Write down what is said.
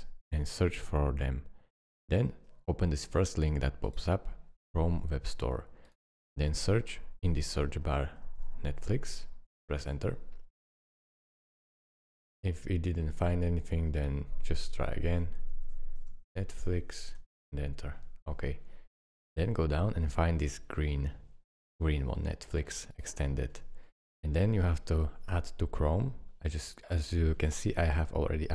text and search for them. Then open this first link that pops up, Chrome Web Store. Then search in the search bar Netflix, press enter. If you didn't find anything, then just try again, Netflix, and enter. Okay, then go down and find this green one, Netflix extended, and then you have to add to Chrome. As you can see, I have already